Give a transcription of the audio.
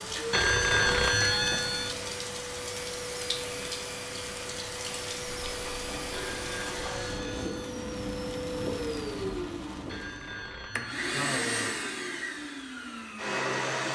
(no speech)